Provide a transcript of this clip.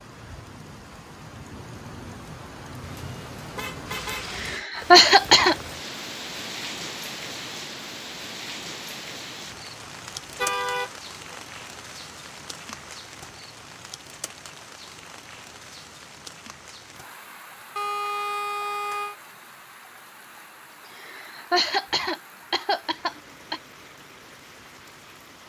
(no speech)